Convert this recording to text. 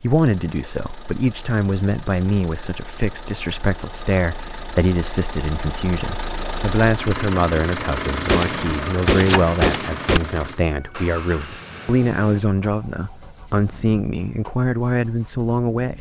He wanted to do so, but each time was met by me with such a fixed, disrespectful stare that he desisted in confusion. I glanced with her mother and her cousin. The Marquis knows very well that, as things now stand, we are ruined. Polina Alexandrovna, on seeing me, inquired why I had been so long away.